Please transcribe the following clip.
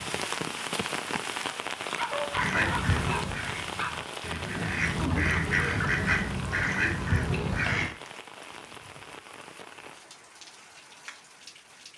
(no speech)